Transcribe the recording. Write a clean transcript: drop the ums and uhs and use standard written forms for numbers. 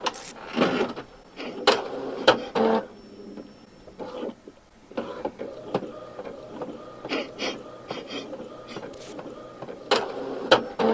(no speech)